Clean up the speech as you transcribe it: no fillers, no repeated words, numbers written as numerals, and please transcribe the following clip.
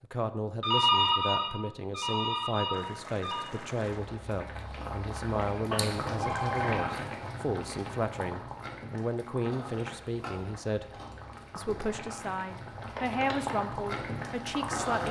The Cardinal had listened without permitting a single fibre of his face to betray what he felt, and his smile remained as it ever was, false and flattering. And when the Queen finished speaking, he said, "This were pushed aside. Her hair was rumpled, her cheeks slightly